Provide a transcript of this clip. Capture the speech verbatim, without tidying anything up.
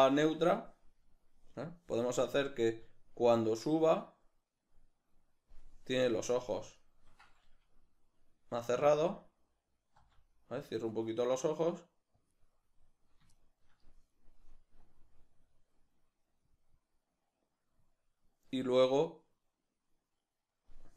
neutra, ¿eh? Podemos hacer que cuando suba tiene los ojos más cerrados, ¿vale? Cierro un poquito los ojos y luego